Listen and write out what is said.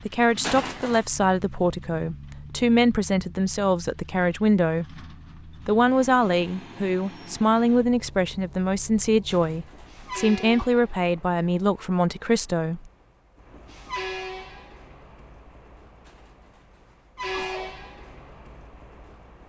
The carriage stopped at the left side of the portico. 2 men presented themselves at the carriage window. The one was Ali, who, smiling with an expression of the most sincere joy, seemed amply repaid by a mere look from Monte Cristo.